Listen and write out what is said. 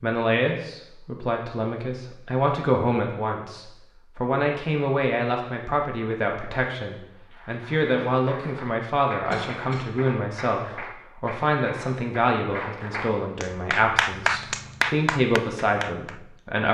"Menelaus," replied Telemachus, "I want to go home at once, for when I came away I left my property without protection, and fear that while looking for my father I shall come to ruin myself, or find that something valuable has been stolen during my absence." Seeing table beside them, and